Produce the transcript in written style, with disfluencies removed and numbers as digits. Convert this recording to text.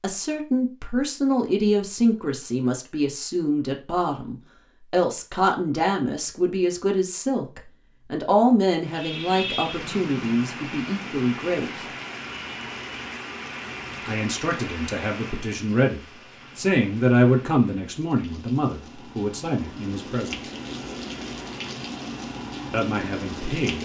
A certain personal idiosyncrasy must be assumed at bottom, else cotton damask would be as good as silk, and all men having like opportunities would be equally great. I instructed him to have the petition ready, saying that I would come the next morning with the mother, who would sign it in his presence. That my having paid